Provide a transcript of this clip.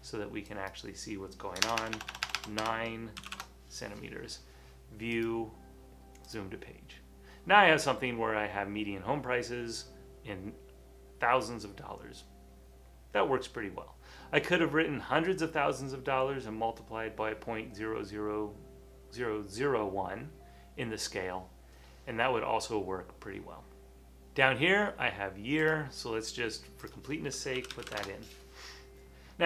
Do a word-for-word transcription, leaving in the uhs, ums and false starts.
so that we can actually see what's going on. Nine centimeters. View, zoom to page. Now I have something where I have median home prices in thousands of dollars. That works pretty well. I could have written hundreds of thousands of dollars and multiplied by zero point zero zero zero zero one in the scale, and that would also work pretty well. Down here I have year, so let's just, for completeness sake, put that in.